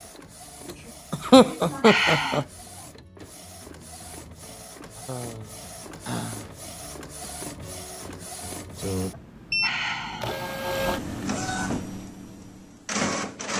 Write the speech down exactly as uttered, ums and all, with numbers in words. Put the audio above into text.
Dude.